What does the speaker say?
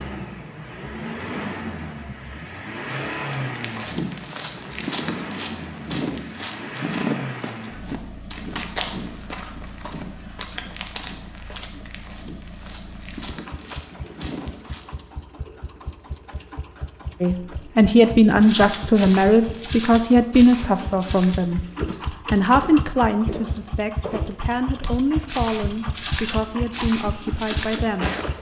And he had been unjust to her merits because he had been a sufferer from them, and half inclined to suspect that the pan had only fallen because he had been occupied by them.